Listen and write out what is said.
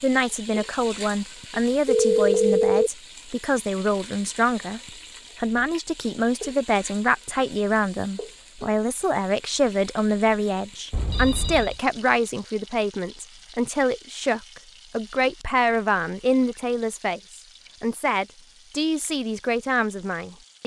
The night had been a cold one, and the other two boys in the bed, because they were older and stronger, had managed to keep most of the bedding wrapped tightly around them, while little Eric shivered on the very edge. And still it kept rising through the pavement, until it shook a great pair of arms in the tailor's face, and said, "Do you see these great arms of mine?